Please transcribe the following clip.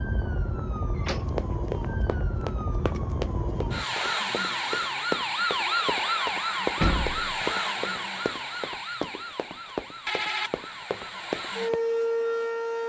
(no speech)